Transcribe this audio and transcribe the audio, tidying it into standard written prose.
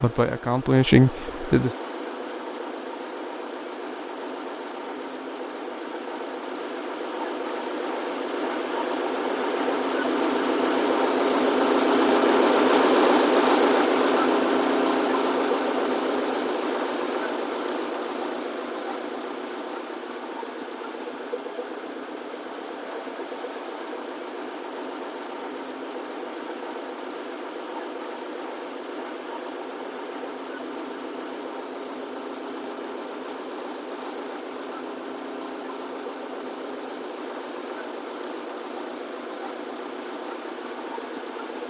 but by accomplishing the